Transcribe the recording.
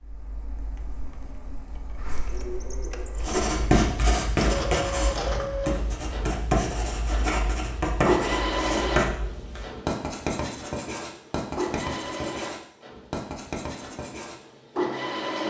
(no speech)